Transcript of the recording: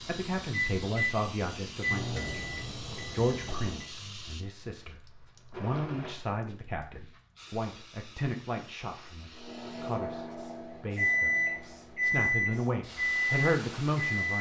At the captain's table I saw the object of my search. George Prince and his sister, one on each side of the captain. White, actinic light shot from them, caught us, bathed us. Snap had been awake, had heard the commotion of our